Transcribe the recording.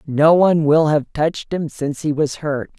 No one will have touched him since he was hurt.